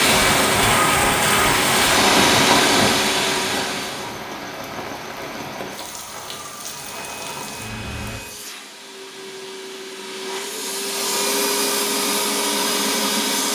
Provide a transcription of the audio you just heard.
(no speech)